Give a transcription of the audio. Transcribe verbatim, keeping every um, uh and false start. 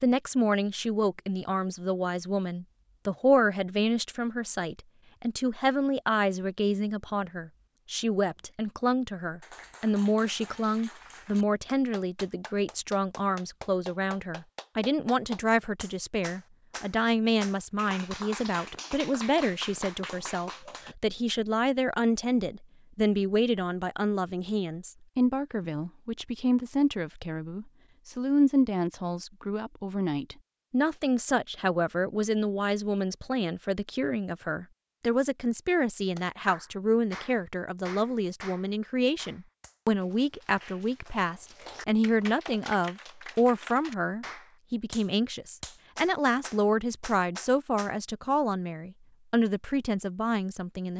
The next morning she woke in the arms of the wise woman. The horror had vanished from her sight, and two heavenly eyes were gazing upon her. She wept and clung to her, and the more she clung, the more tenderly did the great strong arms close around her. I didn't want to drive her to despair. A dying man must mind what he is about. But it was better, she said to herself, that he should lie there untended than be waited on by unloving hands. In Barkerville, which became the center of Caribou, saloons and dance halls grew up overnight. Nothing such, however, was in the wise woman's plan for the curing of her. There was a conspiracy in that house to ruin the character of the loveliest woman in creation. When a week after week passed, and he heard nothing of or from her, he became anxious, and at last lowered his pride so far as to call on Mary, under the pretense of buying something in the